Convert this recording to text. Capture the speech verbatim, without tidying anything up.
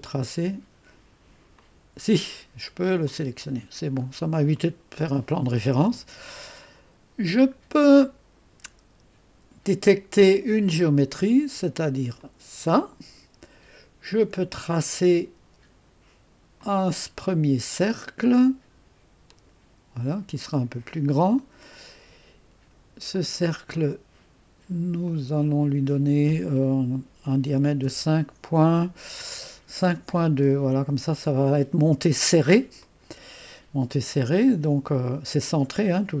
Tracé. Si, je peux le sélectionner. C'est bon, ça m'a évité de faire un plan de référence. Je peux détecter une géométrie, c'est-à-dire ça. Je peux tracer un premier cercle, voilà, qui sera un peu plus grand. Ce cercle, nous allons lui donner euh, un diamètre de cinq points, cinq point deux, voilà, comme ça, ça va être monté serré. Monté serré, donc euh, c'est centré, hein, tout,